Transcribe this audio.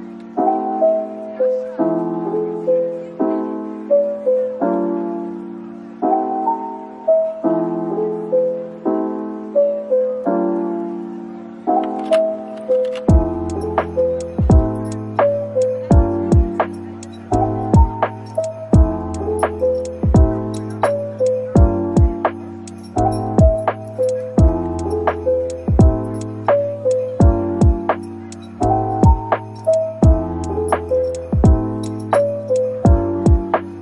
(no speech)